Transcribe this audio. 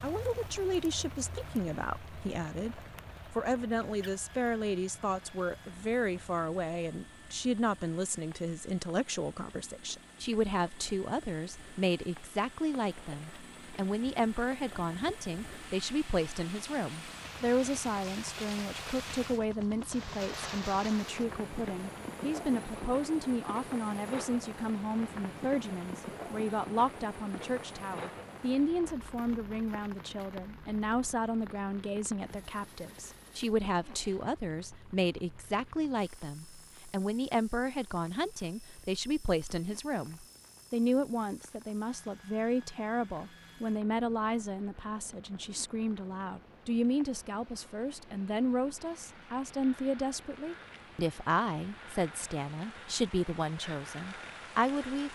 I wonder what your ladyship is thinking about, he added, for evidently this fair lady's thoughts were very far away, and she had not been listening to his intellectual conversation. She would have 2 others made exactly like them, and when the emperor had gone hunting, they should be placed in his room. There was a silence, during which Cook took away the mincy plates and brought in the treacle pudding. He's been a-proposing to me off and on ever since you come home from the clergyman's, where you got locked up on the church tower. The Indians had formed a ring round the children, and now sat on the ground gazing at their captives. She would have 2 others made exactly like them, and when the emperor had gone hunting, they should be placed in his room. They knew at once that they must look very terrible when they met Eliza in the passage, and she screamed aloud. "Do you mean to scalp us first, and then roast us?" asked Anthea desperately. "If I," said Stana, "should be the one chosen, I would weave